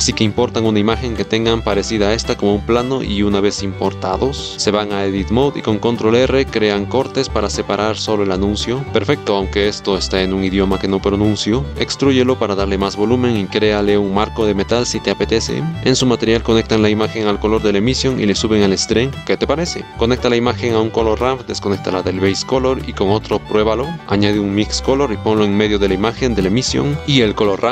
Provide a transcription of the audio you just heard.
Así que importan una imagen que tengan parecida a esta como un plano, y una vez importados se van a Edit Mode y con Control R crean cortes para separar solo el anuncio. Perfecto, aunque esto está en un idioma que no pronuncio. Extrúyelo para darle más volumen y créale un marco de metal si te apetece. En su material conectan la imagen al color de la emisión y le suben el strength. ¿Qué te parece? Conecta la imagen a un color ramp, desconéctala del base color y con otro pruébalo. Añade un mix color y ponlo en medio de la imagen de la emisión y el color ramp.